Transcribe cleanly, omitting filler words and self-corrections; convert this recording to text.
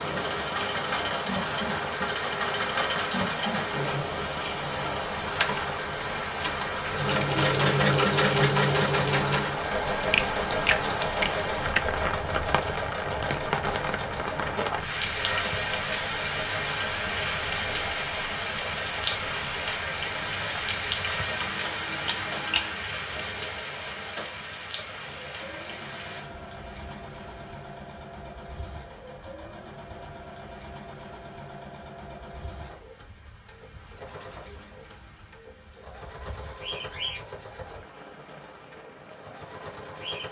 (no speech)